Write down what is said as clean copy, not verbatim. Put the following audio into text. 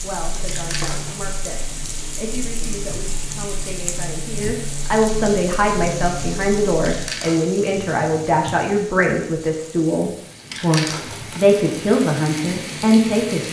well, said John Jones, marked it. If you refuse that which Thomas stating I am here, I will someday hide myself behind the door, and when you enter, I will dash out your brains with this stool. For they could kill the hunter and take his